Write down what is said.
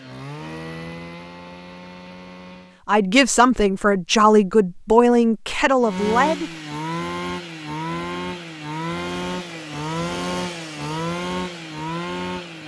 I'd give something for a jolly good boiling kettle of lead.